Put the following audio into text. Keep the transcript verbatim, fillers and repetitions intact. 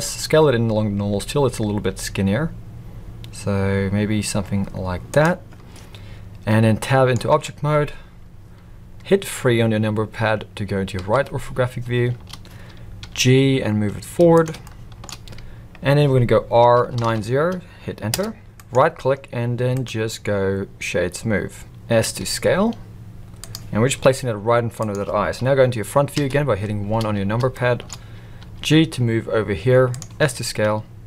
skeleton along the normal still, it's a little bit skinnier. So maybe something like that. And then tab into object mode. Hit three on your number pad to go into your right orthographic view. G and move it forward. And then we're going to go R ninety, hit enter. Right click and then just go shade smooth. S to scale. And we're just placing it right in front of that eye. So now go into your front view again by hitting one on your number pad. G to move over here. S to scale.